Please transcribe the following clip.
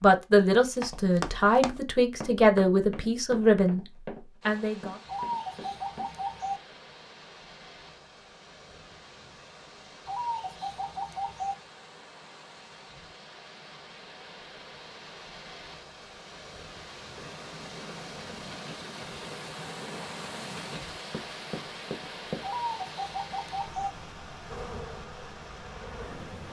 But the little sister tied the twigs together with a piece of ribbon, and they got...